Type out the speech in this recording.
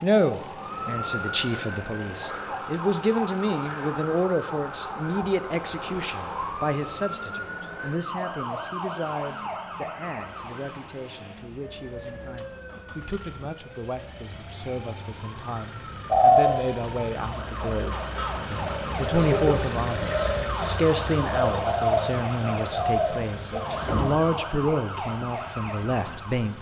No, answered the chief of the police. It was given to me with an order for its immediate execution by his substitute, and this happiness he desired to add to the reputation to which he was entitled. We took as much of the waxes which served us for some time, and then made our way out of the grove. The 24th of August, scarcely an hour before the ceremony was to take place, a large pirogue came off from the left bank